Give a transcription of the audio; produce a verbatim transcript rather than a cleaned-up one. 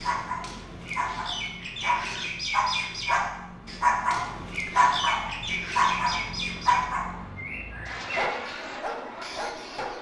(no speech)